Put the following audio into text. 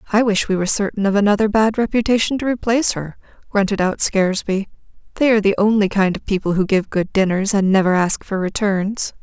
"I wish we were certain of another bad reputation to replace her," grunted out Scaresby. "They are the only kind of people who give good dinners and never ask for returns."